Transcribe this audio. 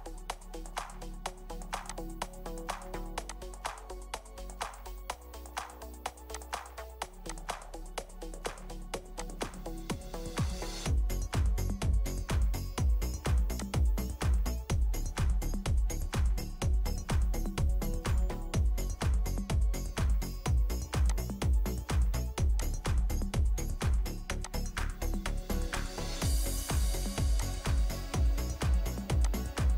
(no speech)